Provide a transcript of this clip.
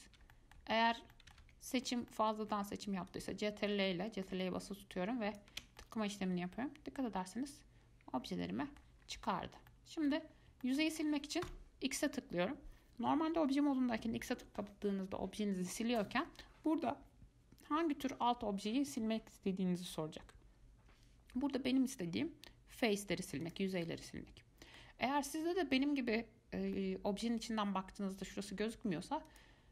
Eğer fazladan seçim yaptıysa CTRL'ye basılı tutuyorum ve tıklama işlemini yapıyorum. Dikkat ederseniz objelerimi çıkardı. Şimdi yüzeyi silmek için X'e tıklıyorum. Normalde obje modundayken X'e tıkladığınızda objenizi siliyorken burada hangi tür alt objeyi silmek istediğinizi soracak. Burada benim istediğim face'leri silmek, yüzeyleri silmek. Eğer sizde de benim gibi objenin içinden baktığınızda şurası gözükmüyorsa